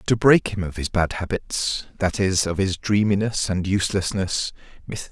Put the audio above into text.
To break him of his bad habits, that is, of his dreaminess and uselessness,